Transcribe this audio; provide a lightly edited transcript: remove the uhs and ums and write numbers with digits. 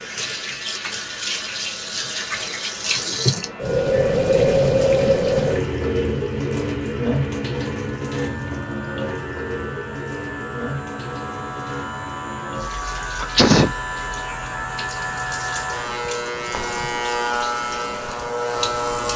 (no speech)